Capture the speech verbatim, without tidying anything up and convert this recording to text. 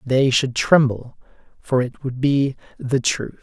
they should tremble, for it would be the truth.